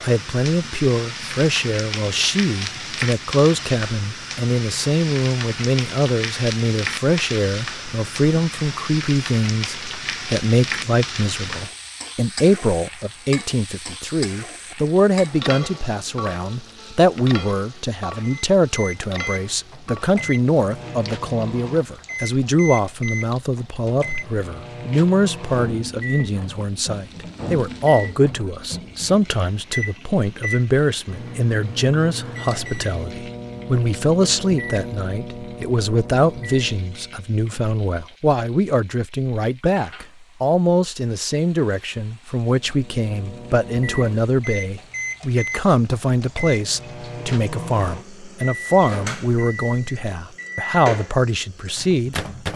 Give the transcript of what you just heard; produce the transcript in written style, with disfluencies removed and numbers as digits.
I had plenty of pure, fresh air, while she, in a closed cabin and in the same room with many others, had neither fresh air nor freedom from creepy things that make life miserable. In April of 1853, the word had begun to pass around that we were to have a new territory to embrace, the country north of the Columbia River. As we drew off from the mouth of the Puyallup River, numerous parties of Indians were in sight. They were all good to us, sometimes to the point of embarrassment in their generous hospitality. When we fell asleep that night, it was without visions of newfound wealth. Why, we are drifting right back, almost in the same direction from which we came, but into another bay. We had come to find a place to make a farm, and a farm we were going to have. How the party should proceed,